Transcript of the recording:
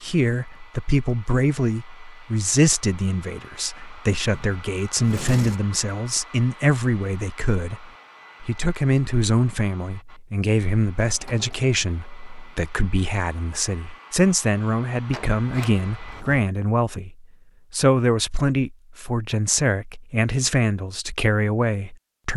Here, the people bravely resisted the invaders. They shut their gates and defended themselves in every way they could. He took him into his own family and gave him the best education that could be had in the city. Since then, Rome had become again grand and wealthy, so there was plenty for Genseric and his Vandals to carry away.